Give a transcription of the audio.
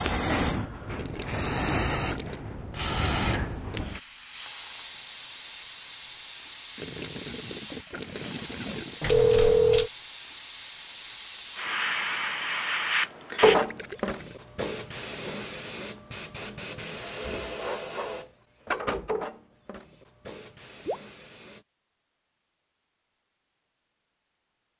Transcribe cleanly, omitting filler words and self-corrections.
(no speech)